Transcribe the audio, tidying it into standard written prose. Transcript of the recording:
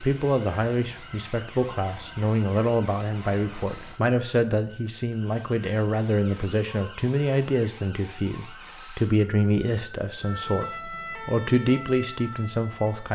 People of the highly respectable class, knowing little about him by report, might have said that he seemed likely to err rather in the possession of too many ideas than too few, to be a dreamy ist of some sort, or too deeply steeped in some false